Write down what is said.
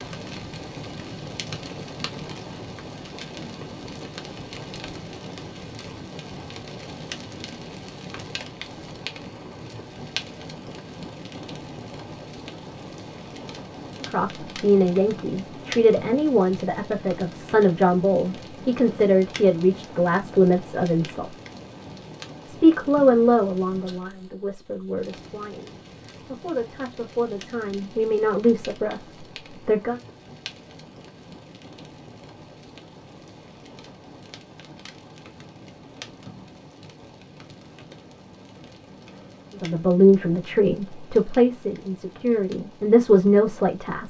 Croft, being a Yankee, treated anyone to the epithet of "son of John Bull." He considered he had reached the last limits of insult. "Speak low and low along the line, the whispered word is flying. Before the touch, before the time, we may not loose a breath. Their guns..." of the balloon from the tree, to place it in security, and this was no slight task.